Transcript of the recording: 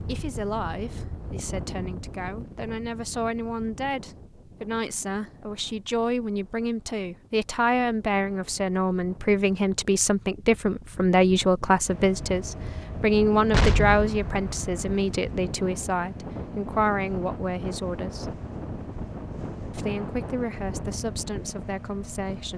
If he's alive, he said, turning to go, then I never saw anyone dead. Good night, sir. I wish you joy when you bring him to. The attire and bearing of Sir Norman proving him to be something different from their usual class of visitors, bringing one of the drowsy apprentices immediately to his side, inquiring what were his orders. And quickly rehearsed the substance of their conversation.